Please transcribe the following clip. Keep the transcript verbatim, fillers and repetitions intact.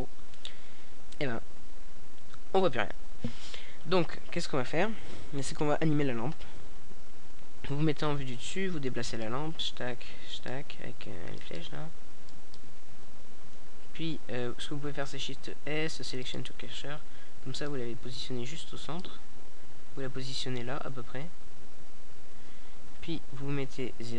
Et ben, on voit plus rien. Donc, qu'est-ce qu'on va faire? C'est qu'on va animer la lampe. Vous vous mettez en vue du dessus, vous déplacez la lampe, tac, tac, avec euh, les flèches là. Puis, euh, ce que vous pouvez faire, c'est Shift S, Selection to Cursor. Comme ça, vous l'avez positionné juste au centre. Vous la positionnez là, à peu près. Puis, vous mettez zéro.